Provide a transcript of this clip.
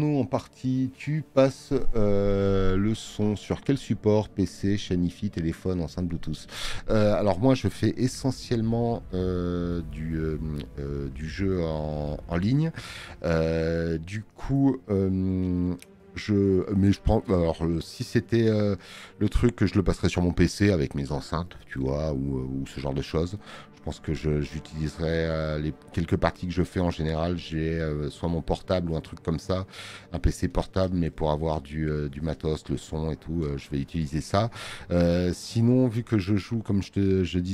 Nous en partie, tu passes le son sur quel support? PC, chaîne Hi-Fi, téléphone, enceinte Bluetooth. Alors moi je fais essentiellement du jeu en ligne. Du coup mais je prends, alors si c'était le truc que je le passerais sur mon PC avec mes enceintes, tu vois, ou ce genre de choses. Je pense que j'utiliserai les quelques parties que je fais en général. J'ai soit mon portable ou un truc comme ça, un PC portable, mais pour avoir du matos, le son et tout, je vais utiliser ça. Sinon, vu que je joue, comme je dis,